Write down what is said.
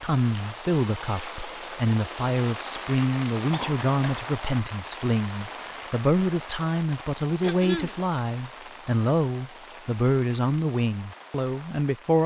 Come, fill the cup, and in the fire of spring the winter garment of repentance fling. The bird of time has but a little way to fly, and lo, the bird is on the wing. Lo, and before